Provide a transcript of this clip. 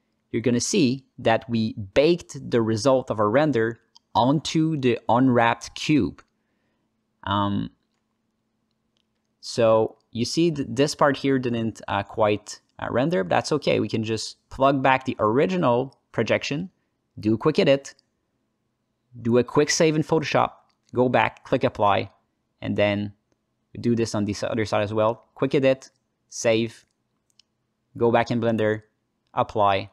you're going to see that we baked the result of our render onto the unwrapped cube. So you see this part here didn't quite render, but that's okay. We can just plug back the original projection, do a quick edit, do a quick save in Photoshop, go back, click apply, and then do this on the other side as well. Quick edit, save, go back in Blender, apply,